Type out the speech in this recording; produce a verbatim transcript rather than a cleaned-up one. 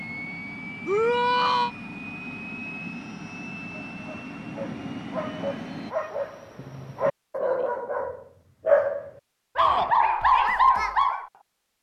(no speech)